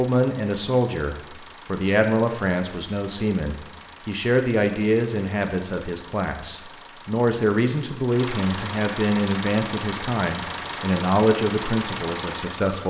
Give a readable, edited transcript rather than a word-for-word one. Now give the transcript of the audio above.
nobleman and a soldier, for the Admiral of France was no seaman. He shared the ideas and habits of his class, nor is there reason to believe him to have been in advance of his time in a knowledge of the principles of successful